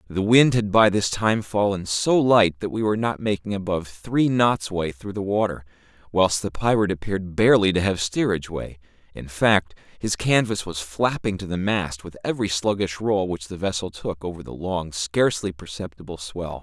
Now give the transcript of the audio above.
The wind had by this time fallen so light that we were not making above 3 knots way through the water, whilst the pirate appeared barely to have steerage way. In fact, his canvas was flapping to the mast with every sluggish roll which the vessel took over the long, scarcely perceptible swell.